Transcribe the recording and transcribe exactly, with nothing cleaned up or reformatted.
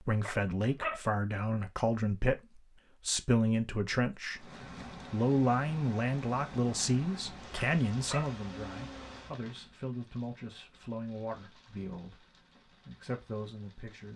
Ring-fed lake far down in a cauldron pit, spilling into a trench. Low-lying, landlocked little seas, canyons, some of them dry, others filled with tumultuous flowing water, behold, except those in the picture.